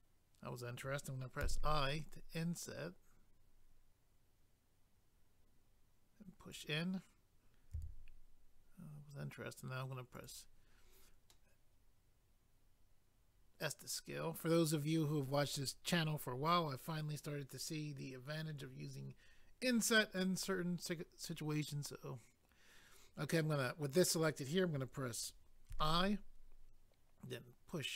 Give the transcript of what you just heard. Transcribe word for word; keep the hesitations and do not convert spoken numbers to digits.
That was interesting. I'm going to press I to inset and push in. That was interesting. Now I'm going to press S to scale. For those of you who have watched this channel for a while, I finally started to see the advantage of using inset in certain situations. So, okay, I'm going to, with this selected here, I'm going to press I, then push